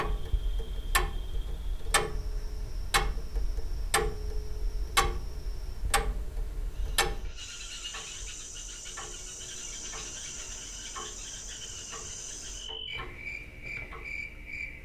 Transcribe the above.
(no speech)